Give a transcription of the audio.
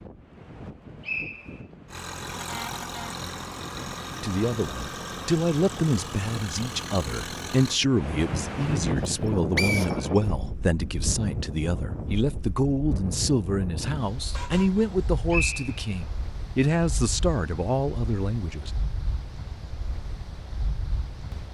To the other one, till I left them as bad as each other. And surely it was easier to spoil the one that was well than to give sight to the other. He left the gold and silver in his house, and he went with the horse to the king. It has the start of all other languages.